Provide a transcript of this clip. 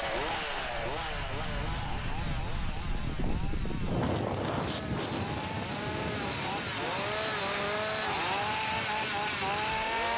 (no speech)